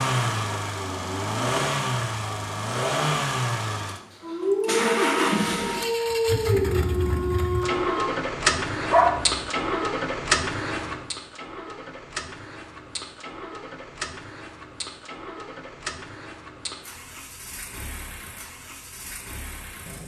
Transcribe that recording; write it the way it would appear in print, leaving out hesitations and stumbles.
(no speech)